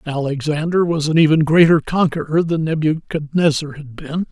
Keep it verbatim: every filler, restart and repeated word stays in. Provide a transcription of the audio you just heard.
Alexander was an even greater conqueror than Nebuchadnezzar had been.